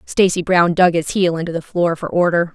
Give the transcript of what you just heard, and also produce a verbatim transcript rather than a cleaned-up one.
Stacy Brown dug his heel into the floor for order.